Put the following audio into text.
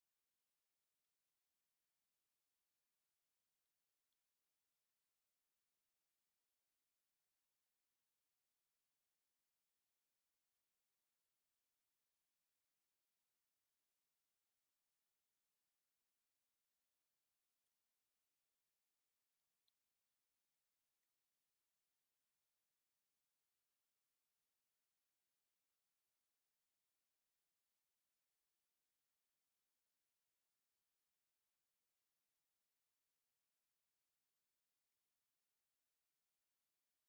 (no speech)